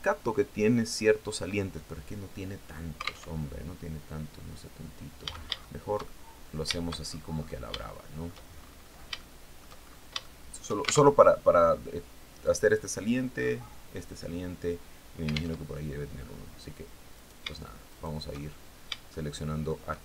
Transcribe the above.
rescato que tiene ciertos salientes, pero es que no tiene tantos, hombre, no tiene tantos, no sé, tantito. Mejor lo hacemos así como que a la brava, ¿no? Solo para hacer este saliente, me imagino que por ahí debe tener uno. Así que, pues nada, vamos a ir seleccionando